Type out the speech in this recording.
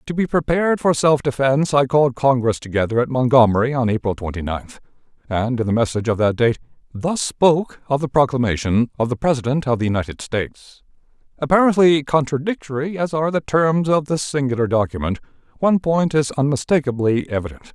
To be prepared for self-defense, I called Congress together at Montgomery on April 29th, and in the message of that date, thus spoke of the proclamation of the President of the United States. Apparently contradictory as are the terms of this singular document, one point is unmistakably evident.